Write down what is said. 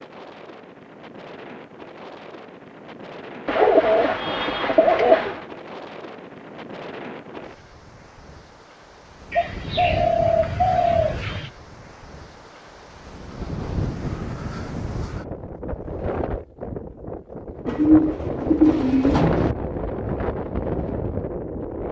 (no speech)